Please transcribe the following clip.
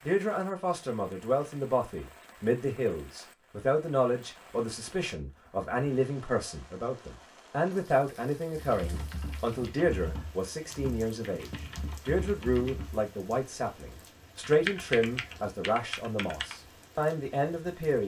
Deirdre and her foster mother dwelt in the bothy, mid the hills, without the knowledge or the suspicion of any living person about them, and without anything occurring until Deirdre was 16 years of age. Deirdre grew like the white sapling, straight and trim as the rash on the moss. By the end of the period